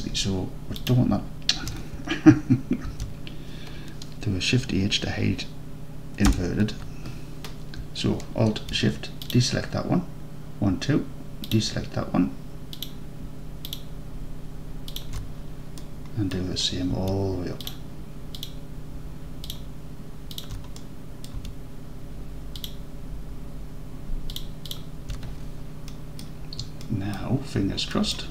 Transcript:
So we're doing that. Do a Shift H to hide inverted. So Alt Shift, deselect that one. 1, 2, deselect that one. And do the same all the way up. Now, fingers crossed.